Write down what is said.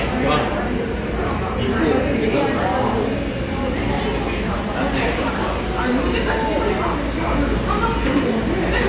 (no speech)